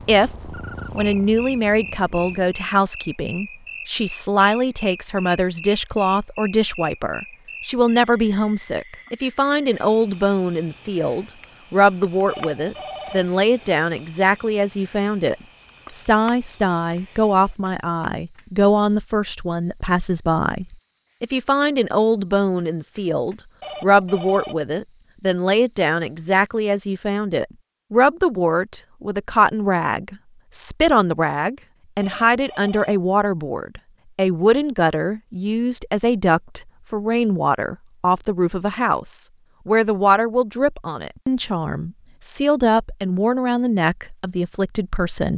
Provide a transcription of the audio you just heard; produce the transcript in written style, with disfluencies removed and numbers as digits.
If, when a newly married couple go to housekeeping, she slyly takes her mother's dishcloth or dish wiper, she will never be homesick. If you find an old bone in the field, rub the wart with it, then lay it down exactly as you found it. Sty, sty, go off my eye, go on the first one that passes by. If you find an old bone in the field, rub the wart with it, then lay it down exactly as you found it. Rub the wart with a cotton rag, spit on the rag, and hide it under a waterboard, a wooden gutter used as a duct for rainwater off the roof of a house, where the water will drip on it. Charm, sealed up and worn around the neck of the afflicted person.